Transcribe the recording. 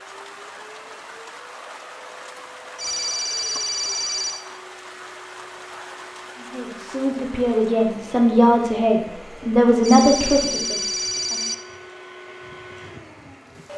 Soon appeared again, some yards ahead, and there was another twist of it.